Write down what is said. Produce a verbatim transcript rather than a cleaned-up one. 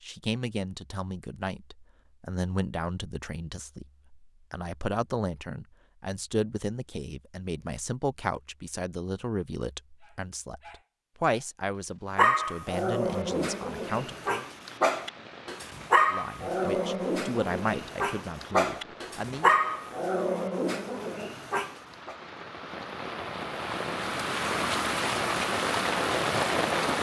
She came again to tell me good night, and then went down to the train to sleep. And I put out the lantern, and stood within the cave, and made my simple couch beside the little rivulet, and slept. Twice I was obliged to abandon engines on account of the line, which, do what I might, I could not move, and the